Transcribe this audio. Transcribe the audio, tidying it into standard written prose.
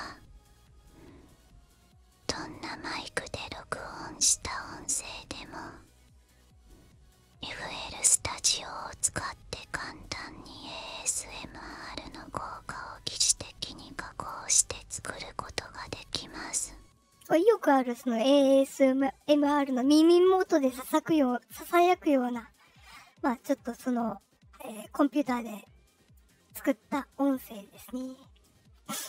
どんなマイクで録音した音声でも FL スタジオを使って簡単に ASMR の効果を疑似的に加工して作ることができます。よくあるその ASMR の耳元でささやくような、まあちょっとその、コンピューターで作った音声ですね。